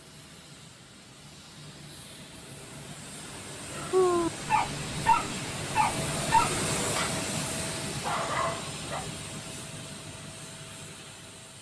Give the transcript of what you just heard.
(no speech)